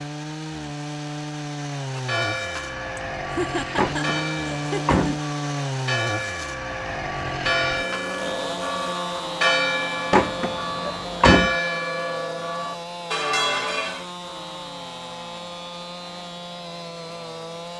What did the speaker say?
(no speech)